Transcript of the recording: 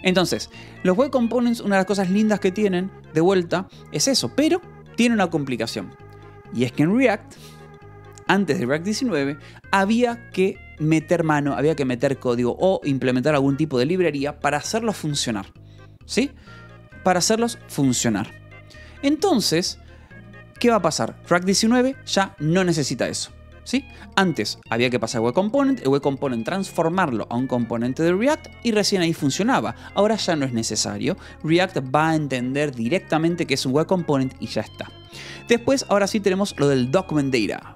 Entonces, los web components, una de las cosas lindas que tienen, de vuelta, es eso, pero tiene una complicación. Y es que en React, antes de React 19, había que meter mano, había que meter código o implementar algún tipo de librería para hacerlos funcionar. ¿Sí? Para hacerlos funcionar. Entonces, ¿qué va a pasar? React 19 ya no necesita eso. ¿Sí? Antes había que pasar web component, el web component transformarlo a un componente de React y recién ahí funcionaba. Ahora ya no es necesario. React va a entender directamente que es un web component y ya está. Después, ahora sí tenemos lo del document data.